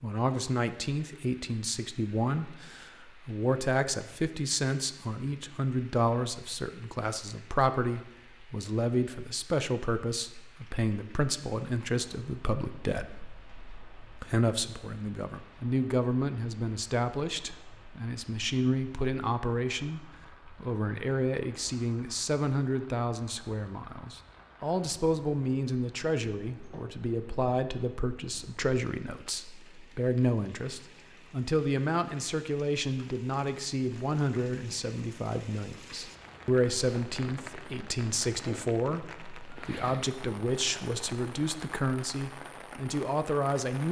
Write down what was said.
On August 19th, 1861, a war tax at 50 cents on each $100 of certain classes of property was levied for the special purpose of paying the principal and interest of the public debt and of supporting the government. A new government has been established and its machinery put in operation over an area exceeding 700,000 square miles. All disposable means in the Treasury were to be applied to the purchase of Treasury notes, bearing no interest, until the amount in circulation did not exceed 175 millions. February 17th, 1864, the object of which was to reduce the currency and to authorize a new